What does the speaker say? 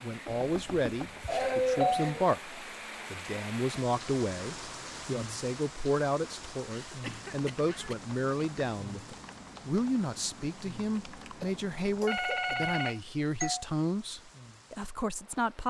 When all was ready, the troops embarked. The dam was knocked away, the Otsego poured out its torrent, and the boats went merrily down with it. Will you not speak to him, Major Hayward, that I may hear his tones? Of course, it's not possible.